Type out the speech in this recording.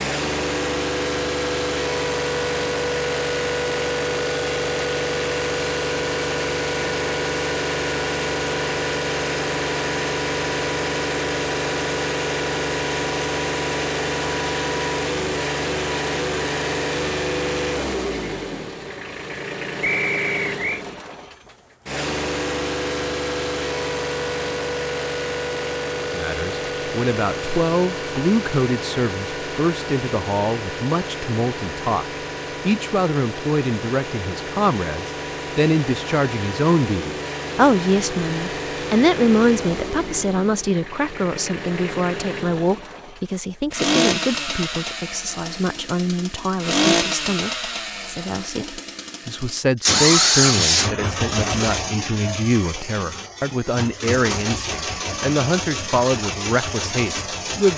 When about 12 blue-coated servants burst into the hall with much tumult and talk, each rather employed in directing his comrades than in discharging his own duty. Oh yes, Mummy. And that reminds me that Papa said I must eat a cracker or something before I take my walk, because he thinks it isn't good for people to exercise much on an entirely empty stomach, said Elsie. This was said so sternly that it sent McNutt into a view of terror, with unerring instinct, and the hunters followed with reckless haste, with